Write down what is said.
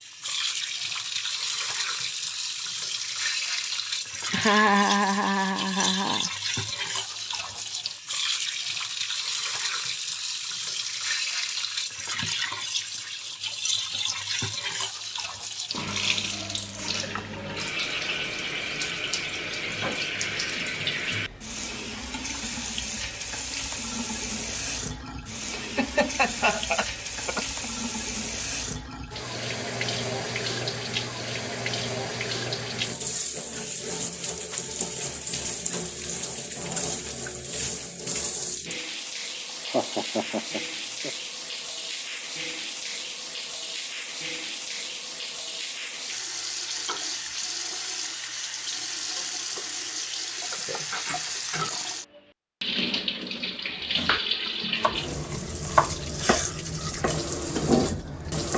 (no speech)